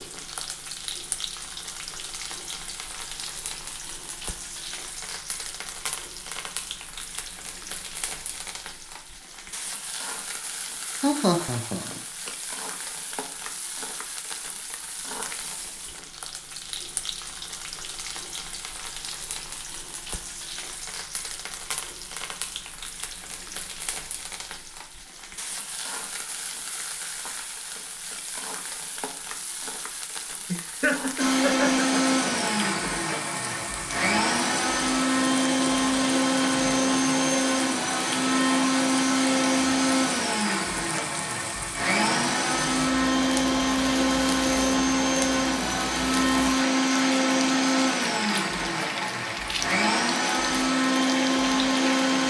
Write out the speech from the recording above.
(no speech)